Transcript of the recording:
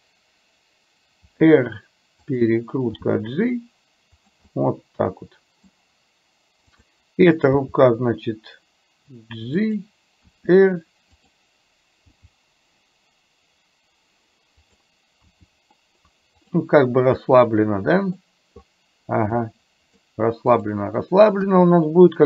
R перекрутка G. Вот так вот. Эта рука, значит, G, R. Ну, как бы расслаблена, да? Ага. Расслаблена у нас будет.